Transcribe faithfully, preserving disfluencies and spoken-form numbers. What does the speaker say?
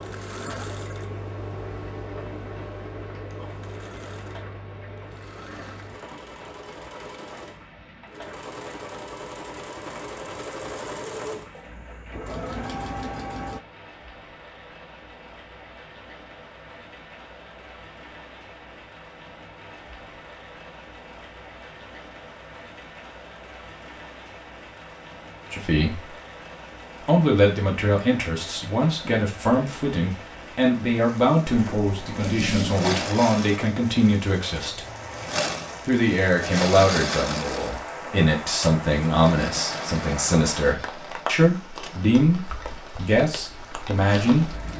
Only let the material interests once get a firm footing, and they are bound to impose the conditions on which alone they can continue to exist. Through the air came a louder drumming roll. In it, something ominous, something sinister. Sure, dim, guess, imagine,